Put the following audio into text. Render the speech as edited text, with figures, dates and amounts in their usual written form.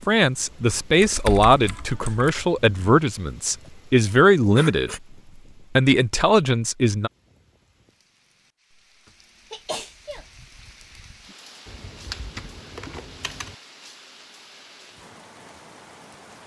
France, the space allotted to commercial advertisements is very limited, and the intelligence is not.